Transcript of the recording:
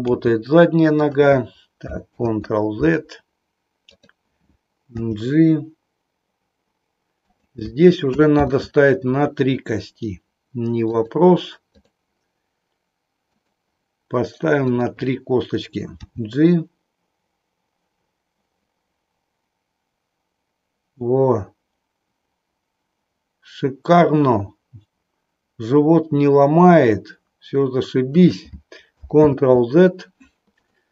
Работает задняя нога. Так, Ctrl-Z. G. Здесь уже надо ставить на 3 кости. Не вопрос. Поставим на 3 косточки. G. Во. Шикарно. Живот не ломает. Все зашибись. Ctrl-Z.